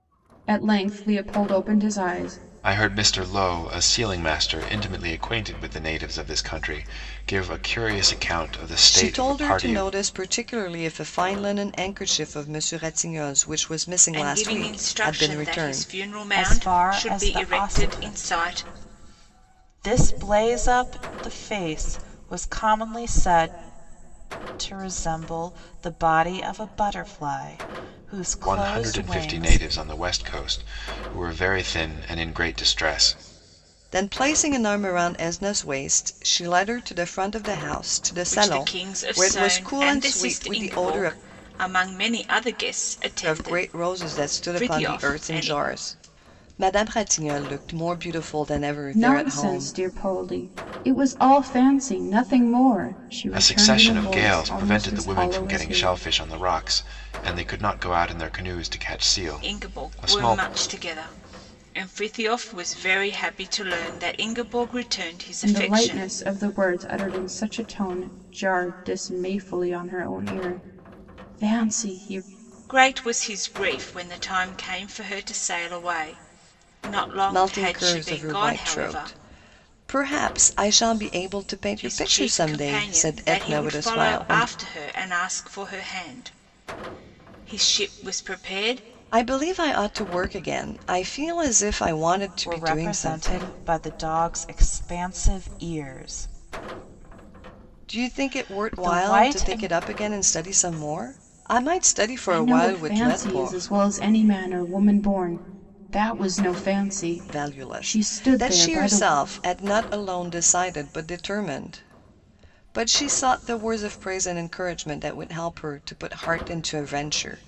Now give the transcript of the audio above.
At length Leopold opened his eyes. "I heard Mr. Lowe, a sealing master intimately acquainted with the natives of this country, give a curious account of the state of a party." She told her to notice particularly if a fine linen handkerchief of Monsieur Ratignolle's, which was missing last week, had been returned. His funeral mound should be erected in sight. This blaze up the face was commonly said to resemble the body of a butterfly, whose closed 150 natives on the west coast, who were very thin and in great distress. Then placing an arm around Edna's waist, she led her to the front of the house, to the salon, where it was cool and sweet with the odor of, among many other guests, of great roses that stood upon the earth in jars. Madame Ratignolle looked more beautiful than ever there at home. "Nonsense, dear Poldie. It was all fancy, nothing more." A succession of gales prevented the women from getting shellfish on the rocks, and they could not go out in their canoes to catch seal. Ingeborg were much together, and Frithiof was very happy to learn that Ingeborg returned his affection. And the lightness of the words uttered in such a tone jarred dismayfully on her own ear. "Fancy!" Great was his grief when the time came for her to sail away. Not long had she been gone, however. "Perhaps I shall be able to paint your picture some day," said Edna with a smile. After her and ask for her hand. His ship was prepared. "I believe I ought to work again. I feel as if I wanted to be doing something." Represented by the dog's expansive ears. "Do you think it worthwhile to take it up again and study some more? I might study for a while with Redpoll. As well as any man or woman born. That was no fancy." Valueless. She stood there. That she herself had not alone decided, but determined. But she sought the words of praise and encouragement that would help her to put heart into a venture.